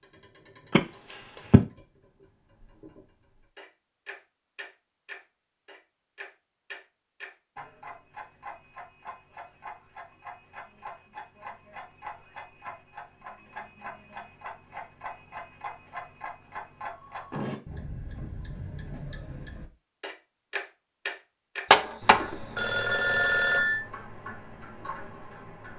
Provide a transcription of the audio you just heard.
(no speech)